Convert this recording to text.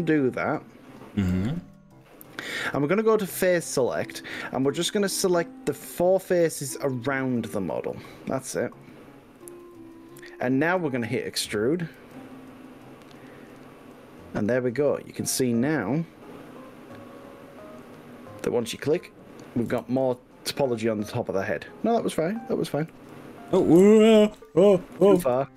do that. And we're going to go to face select, and we're just going to select the 4 faces around the model. That's it. And now we're going to hit extrude. And there we go. You can see now that once you click, we've got more topology on the top of the head. No, that was fine. That was fine. Too far.